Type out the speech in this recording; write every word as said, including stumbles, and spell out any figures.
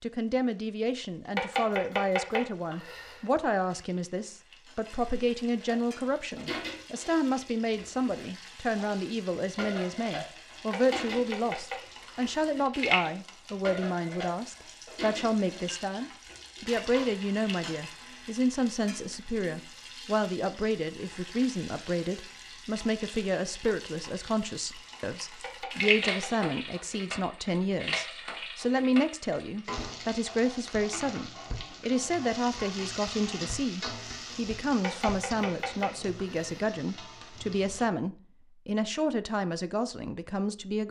to condemn a deviation and to follow it by as great a one. What, I ask him, is this but propagating a general corruption? A stand must be made somebody, turn round the evil as many as may, or virtue will be lost. And shall it not be I, a worthy mind would ask, that shall make this stand? The upbraided, you know, my dear, is in some sense a superior, while the upbraided, if with reason upbraided, must make a figure as spiritless as conscious. The age of a salmon exceeds not ten years. So let me next tell you that his growth is very sudden. It is said that after he is got into the sea, he becomes from a salmonlet not so big as a gudgeon to be a salmon, in as short a time as a gosling becomes to be a